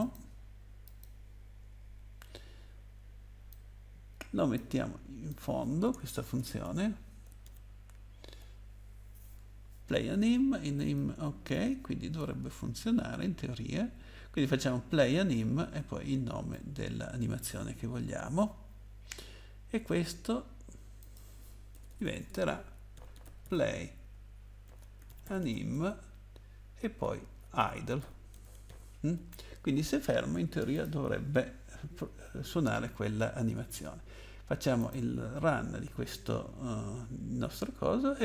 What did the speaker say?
lo mettiamo in fondo, questa funzione, play anim, ok, quindi dovrebbe funzionare in teoria, quindi facciamo play anim e poi il nome dell'animazione che vogliamo, e questo diventerà play anim e poi idle. Quindi se fermo in teoria dovrebbe suonare quella animazione. Facciamo il run di questo nostro coso